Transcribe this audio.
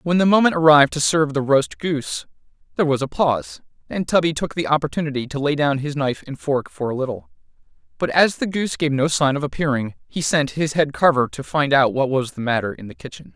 When the moment arrived to serve the roast goose, there was a pause, and Tubby took the opportunity to lay down his knife and fork for a little. But as the goose gave no sign of appearing, he sent his head carver to find out what was the matter in the kitchen.